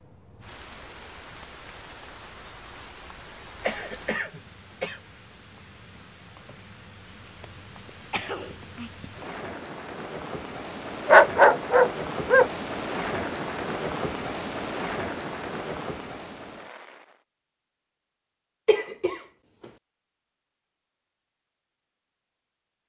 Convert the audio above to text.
(no speech)